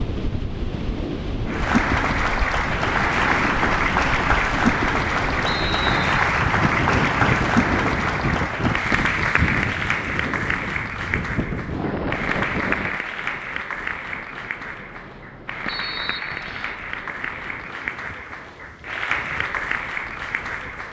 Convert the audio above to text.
(no speech)